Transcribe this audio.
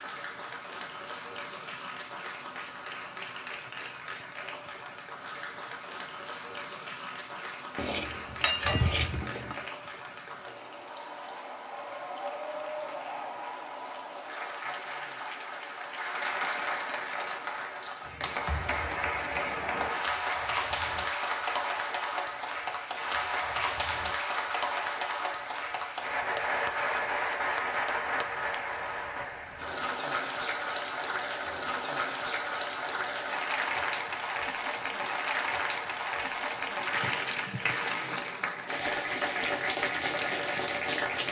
(no speech)